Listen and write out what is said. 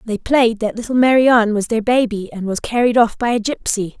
They played that little Marianne was their baby and was carried off by a gypsy.